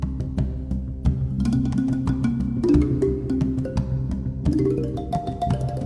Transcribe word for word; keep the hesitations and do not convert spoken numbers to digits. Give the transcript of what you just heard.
(no speech)